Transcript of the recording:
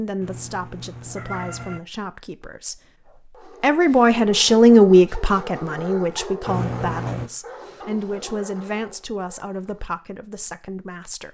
than the stoppage of supplies from the shopkeepers. Every boy had a shilling a week pocket money, which we called battels, and which was advanced to us out of the pocket of the second master.